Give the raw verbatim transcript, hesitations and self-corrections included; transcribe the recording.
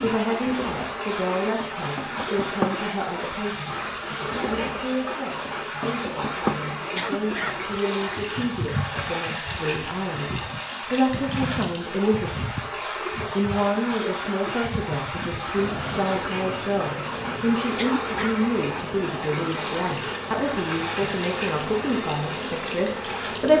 Because I have insight to grow a recipe with tons of hot applications. And it's through effect, improvising, and danger to relieve the tedium of the next three hours. The recipe found Elizabeth. In one was a small photograph of the sweet, dark-eyed girl, whom she instantly knew to be the bereaved wife. That would be useful for making our cooking class, said Chris, but I